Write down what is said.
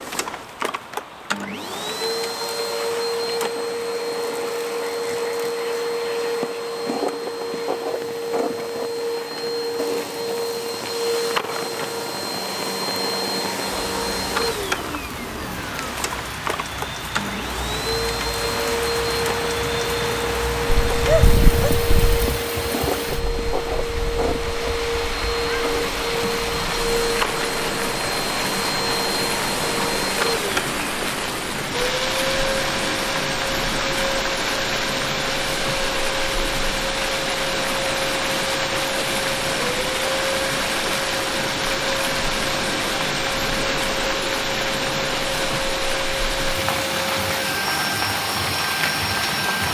(no speech)